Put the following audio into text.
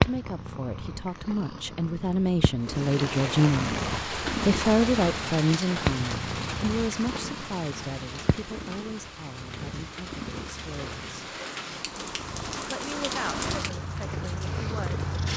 To make up for it, he talked much and with animation to Lady Georgina. They ferreted out friends in common, and were as much surprised at it as people always are at inevitable explorers. Let me look out, said the second lady, if you would.